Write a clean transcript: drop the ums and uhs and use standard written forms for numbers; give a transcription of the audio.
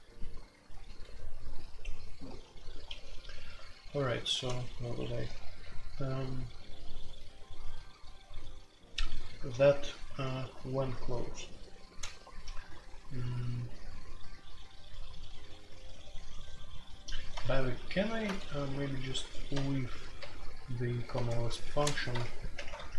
Alright, so out of the way. That when closed. By the way, can I maybe just leave the CommOS function